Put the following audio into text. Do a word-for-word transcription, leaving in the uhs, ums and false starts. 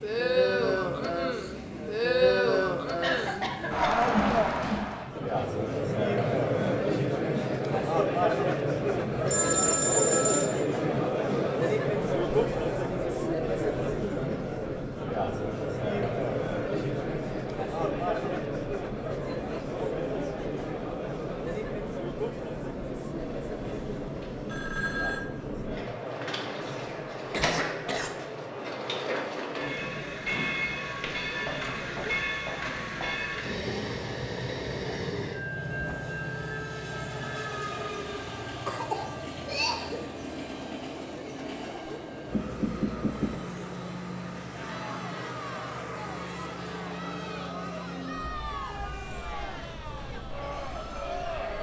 Boo. Mm-mm. Boo. Mm-mm.